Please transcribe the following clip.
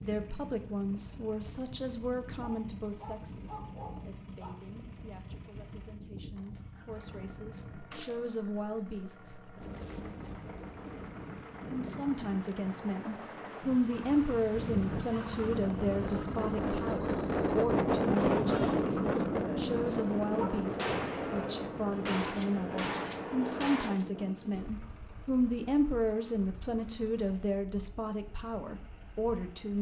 Their public ones were such as were common to both sexes, as bathing, theatrical representations, horse races, shows of wild beasts, and sometimes against men, whom the emperors in the plenitude of their despotic power ordered to engage the races, shows of wild beasts, which fought against one another, and sometimes against men, whom the emperors in the plenitude of their despotic power ordered to